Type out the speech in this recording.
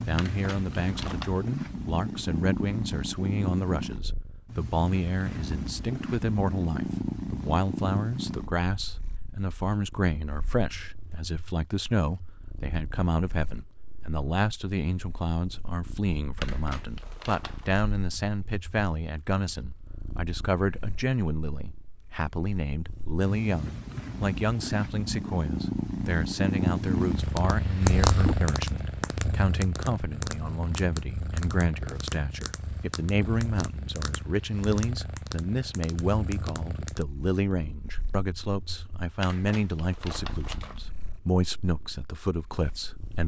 Down here on the banks of the Jordan, larks and redwings are swinging on the rushes. The balmy air is instinct with immortal life. The wild flowers, the grass, and the farm's grain are fresh, as if, like the snow, they had come out of heaven, and the last of the angel clouds are fleeing from the mountain. But down in the Sandpitch Valley at Gunnison, I discovered a genuine lily, happily named Lily Young. Like young sapling sequoias, they are sending out their roots far and near for nourishment, counting confidently on longevity and grandeur of stature. If the neighboring mountains are as rich in lilies, then this may well be called the Lily Range. Rugged slopes, I found many delightful seclusions, moist nooks at the foot of cliffs, and